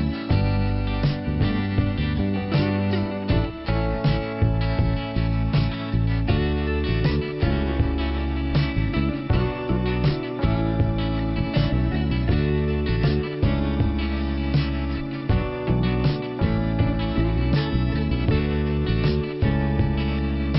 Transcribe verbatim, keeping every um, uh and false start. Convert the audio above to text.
(no speech)